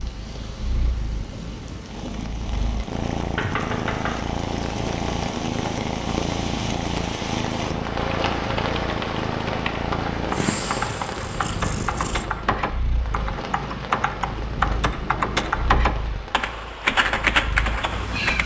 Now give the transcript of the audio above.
(no speech)